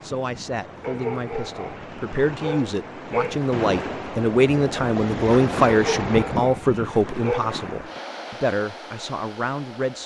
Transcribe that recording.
So I sat, holding my pistol, prepared to use it, watching the light, and awaiting the time when the glowing fire should make all further hope impossible. Better, I saw a round red